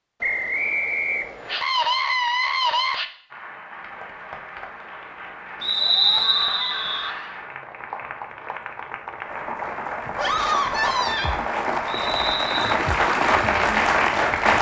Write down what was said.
(no speech)